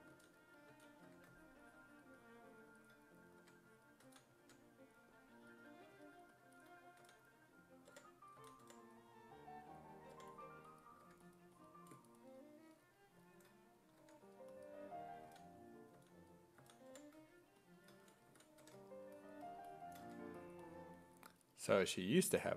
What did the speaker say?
So she used to have